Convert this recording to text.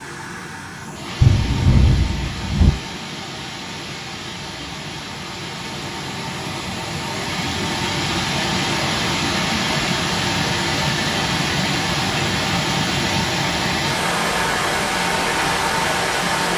(no speech)